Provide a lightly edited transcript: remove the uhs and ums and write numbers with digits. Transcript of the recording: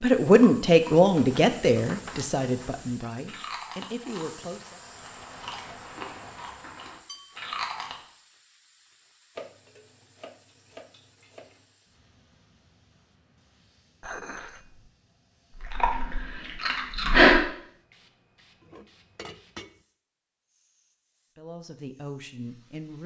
But it wouldn't take long to get there, decided Button-Bright, and if he were close enough. Billows of the ocean in